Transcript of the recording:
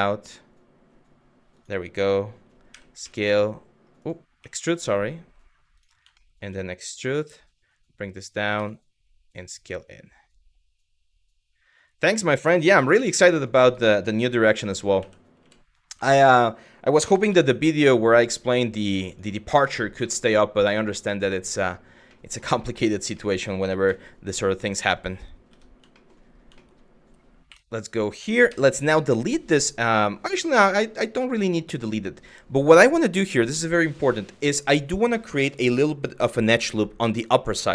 out. There we go. Scale. Oh, extrude, sorry. And then extrude. Bring this down and scale in. Thanks, my friend. Yeah, I'm really excited about the new direction as well. I was hoping that the video where I explained the departure could stay up, but I understand that it's a complicated situation whenever this sort of things happen. Let's go here. Let's now delete this. Actually, no, I don't really need to delete it. But what I want to do here, this is very important, is I do want to create a little bit of an edge loop on the upper side.